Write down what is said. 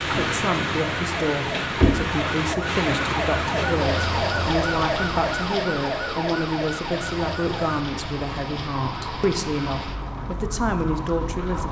But Trump, the office door better previously finished to the doctor's words, and his wife went back to her work on one of Elizabeth's elaborate garments with a heavy heart. Curiously enough, at the time when his daughter Elizabeth